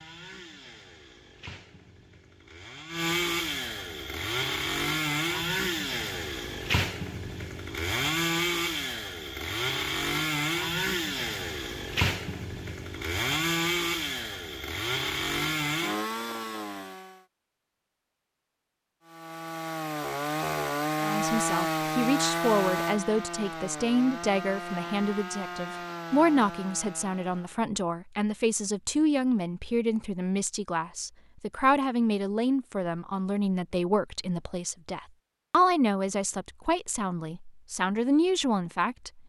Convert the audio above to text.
Himself, he reached forward as though to take the stained dagger from the hand of the detective. More knockings had sounded on the front door, and the faces of 2 young men peered in through the misty glass, the crowd having made a lane for them on learning that they worked in the place of death. "All I know is I slept quite soundly, sounder than usual, in fact,"